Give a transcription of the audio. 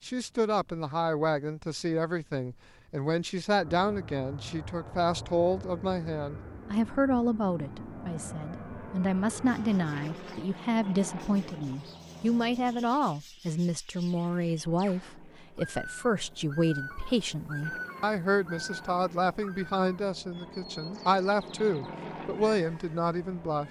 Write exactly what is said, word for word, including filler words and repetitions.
She stood up in the high wagon to see everything, and when she sat down again, she took fast hold of my hand. I have heard all about it, I said, and I must not deny that you have disappointed me. You might have it all as Mister Moray's wife, if at first you waited patiently. I heard Missus Todd laughing behind us in the kitchen. I laughed too, but William did not even blush.